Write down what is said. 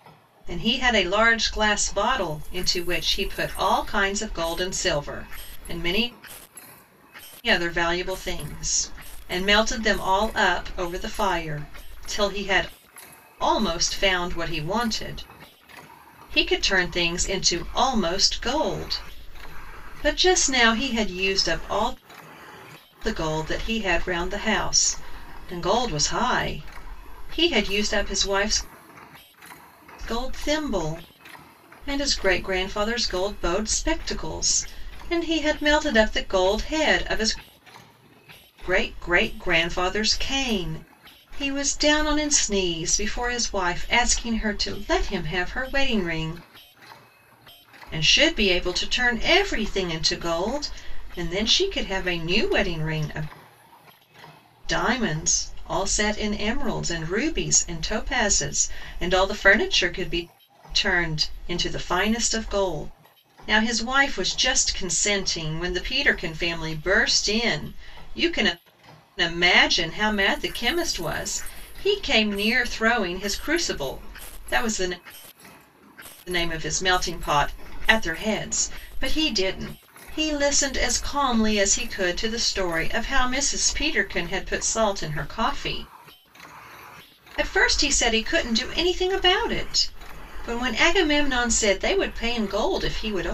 And he had a large glass bottle into which he put all kinds of gold and silver and many other valuable things, and melted them all up over the fire till he had almost found what he wanted. He could turn things into almost gold. But just now he had used up all the gold that he had round the house, and gold was high. He had used up his wife's gold thimble, and his great-grandfather's gold-bowed spectacles, and he had melted up the gold head of his great-great-grandfather's cane. He was down on his knees before his wife, asking her to let him have her wedding ring, and should be able to turn everything into gold, and then she could have a new wedding ring of diamonds, all set in emeralds and rubies and topazes, and all the furniture could be turned into the finest of gold. Now his wife was just consenting when the Peterkin family burst in. You can imagine how mad the chemist was. He came near throwing his crucible, that was the name of his melting pot, at their heads, but he didn't. He listened as calmly as he could to the story of how Mrs. Peterkin had put salt in her coffee. At first he said he couldn't do anything about it, but when Agamemnon said they would pay in gold if he would